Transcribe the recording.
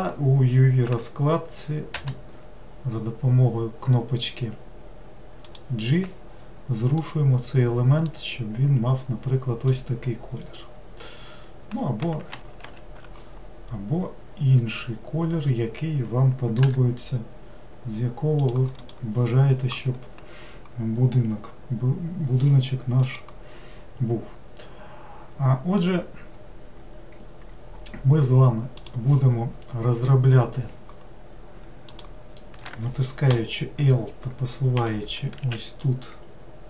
У UV-розкладці за допомогою кнопочки G зрушуємо цей елемент, щоб він мав, наприклад, ось такий колір. Ну, або інший колір, який вам подобається, з якого ви бажаєте, щоб будиночок наш був. Отже, ми з вами будемо розробляти, натискаючи L та посилаючи ось тут